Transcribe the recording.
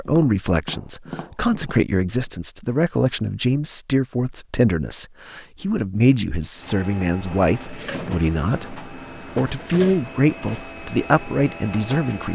own reflections. Consecrate your existence to the recollection of James Steerforth's tenderness. He would have made you his serving man's wife, would he not? Or to feeling grateful to the upright and deserving creature